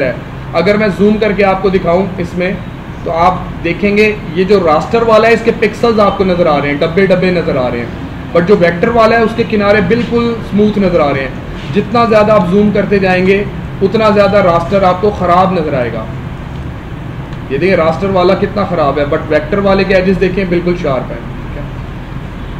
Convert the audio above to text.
अगर मैं जूम करके आपको दिखाऊं इसमें तो आप देखेंगे ये जो रास्टर वाला है इसके पिक्सल्स आपको नज़र आ रहे हैं, डब्बे डब्बे नज़र आ रहे हैं, बट जो वेक्टर वाला है उसके किनारे बिल्कुल स्मूथ नज़र आ रहे हैं। जितना ज़्यादा आप जूम करते जाएंगे उतना ज़्यादा रास्टर आपको ख़राब नज़र आएगा। ये देखिए रास्टर वाला कितना ख़राब है, बट वेक्टर वाले के एजेस देखें बिल्कुल शार्प है।